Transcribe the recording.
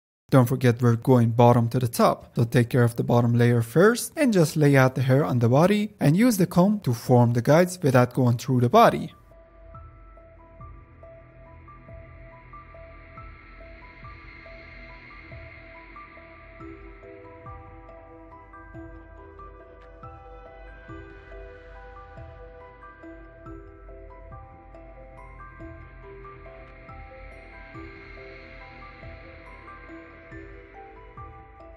Don't forget we're going bottom to the top, so take care of the bottom layer first and just lay out the hair on the body and use the comb to form the guides without going through the body.